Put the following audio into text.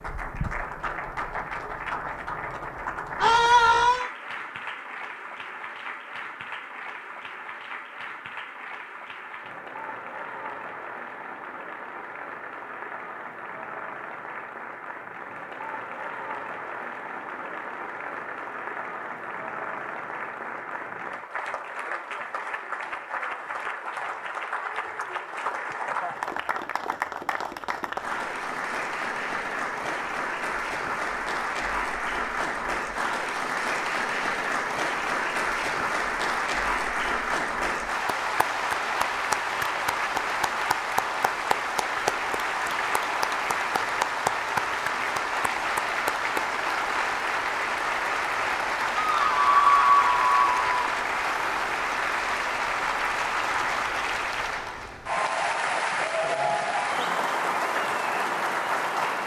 (no speech)